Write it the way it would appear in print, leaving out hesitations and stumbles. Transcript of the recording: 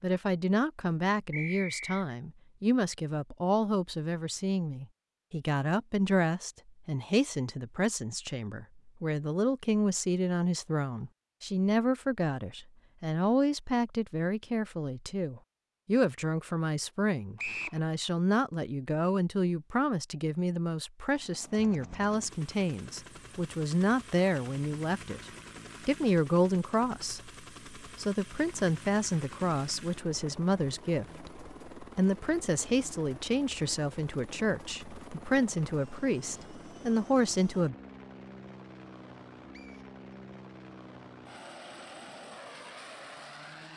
But if I do not come back in a year's time, you must give up all hopes of ever seeing me." He got up and dressed, and hastened to the presence chamber, where the little king was seated on his throne. She never forgot it, and always packed it very carefully, too. "You have drunk from my spring, and I shall not let you go until you promise to give me the most precious thing your palace contains, which was not there when you left it. Give me your golden cross." So the prince unfastened the cross, which was his mother's gift, and the princess hastily changed herself into a church, the prince into a priest, and the horse into a